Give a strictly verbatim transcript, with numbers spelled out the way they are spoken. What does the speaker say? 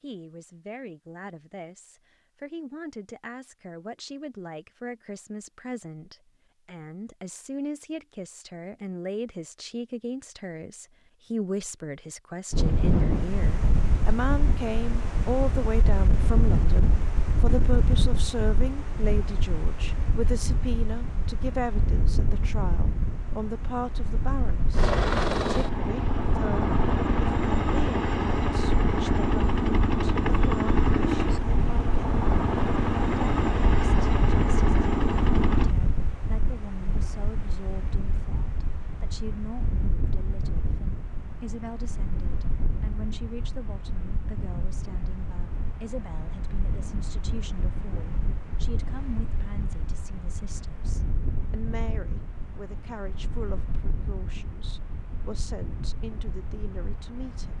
He was very glad of this, for he wanted to ask her what she would like for a Christmas present. And as soon as he had kissed her and laid his cheek against hers, he whispered his question in her ear. A man came all the way down from London for the purpose of serving Lady George with a subpoena to give evidence at the trial on the part of the barons, particularly the which they had she had not moved a little fin. Isabel descended, and when she reached the bottom, the girl was standing above. Isabel had been at this institution before. She had come with Pansy to see the sisters. And Mary, with a carriage full of precautions, was sent into the deanery to meet him.